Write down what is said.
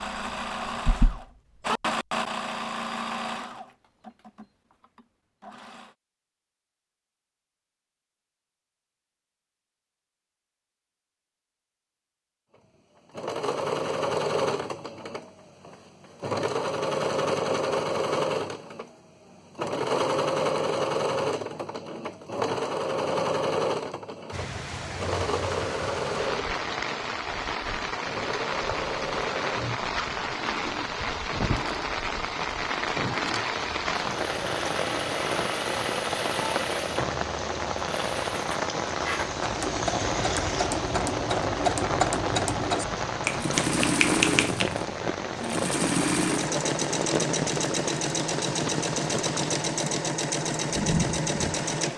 (no speech)